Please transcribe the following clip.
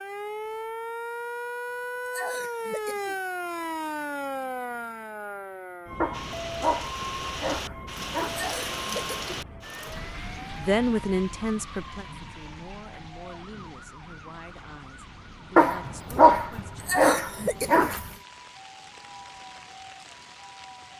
Then, with an intense perplexity more and more luminous in her wide eyes, he asked a question.